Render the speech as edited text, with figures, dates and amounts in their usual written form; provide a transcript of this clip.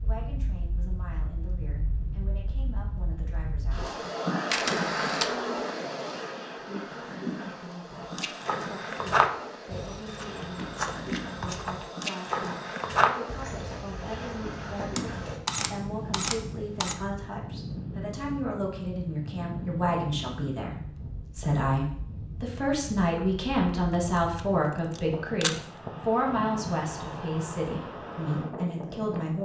The wagon train was a mile in the rear, and when it came up, one of the drivers asked, and more completely than other types. By the time you are located in your camp, your wagon shall be there, said I. The first night we camped on the South Fork of Big Creek, 4 miles west of Hays City. And had killed my horse.